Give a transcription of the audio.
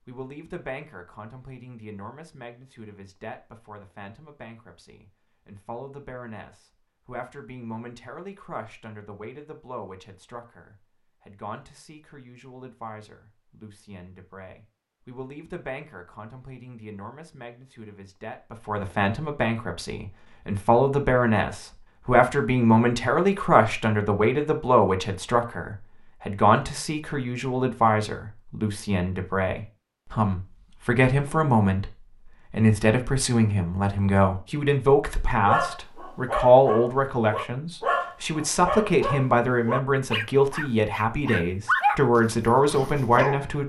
We will leave the banker contemplating the enormous magnitude of his debt before the phantom of bankruptcy, and follow the Baroness, who, after being momentarily crushed under the weight of the blow which had struck her, had gone to seek her usual adviser, Lucien Debray. We will leave the banker contemplating the enormous magnitude of his debt before the phantom of bankruptcy, and follow the Baroness, who, after being momentarily crushed under the weight of the blow which had struck her, had gone to seek her usual adviser, Lucien Debray. Forget him for a moment, and instead of pursuing him, let him go. He would invoke the past, recall old recollections. She would supplicate him by the remembrance of guilty yet happy days. Afterwards, the door was opened wide enough to